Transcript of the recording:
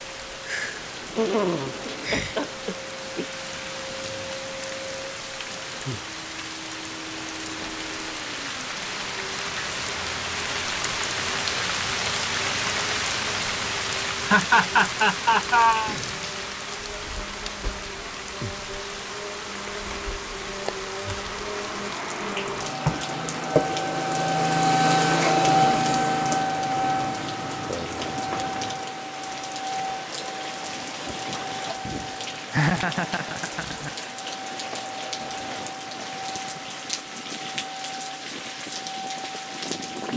(no speech)